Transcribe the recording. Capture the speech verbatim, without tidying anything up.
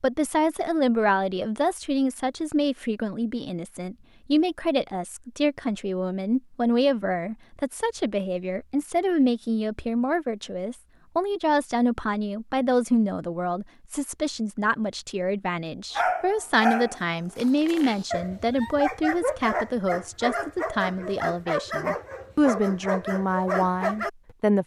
But besides the illiberality of thus treating such as may frequently be innocent, you may credit us, dear countrywoman, when we aver that such a behavior, instead of making you appear more virtuous, only draws down upon you, by those who know the world, suspicions not much to your advantage. For a sign of the times, it may be mentioned that a boy threw his cap at the host just at the time of the elevation. Who has been drinking my wine? Then the